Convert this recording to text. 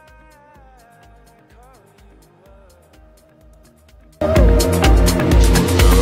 (no speech)